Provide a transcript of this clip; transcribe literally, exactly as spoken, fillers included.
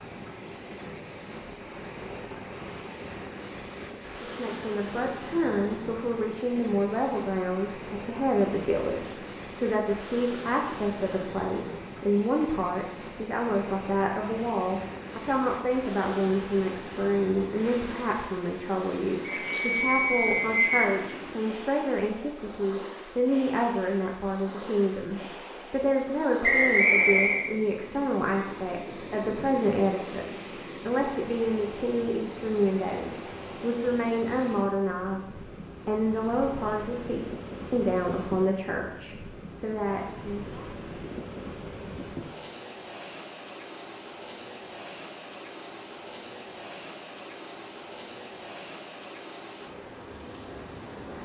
Making the first turn before reaching the more level ground at the head of the village, so that the steep aspect of the place in one part is almost like that of a wall. I shall not think about going till next spring, and then perhaps I may trouble you. The chapel or church claims greater antiquity than any other in that part of the kingdom, but there is no appearance of this in the external aspect of the present edifice, unless it be in the two eastern windows, which remain unmodernized, and in the lower part of the steeple looking down upon the church, so that